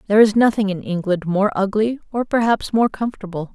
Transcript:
There is nothing in England more ugly or perhaps more comfortable.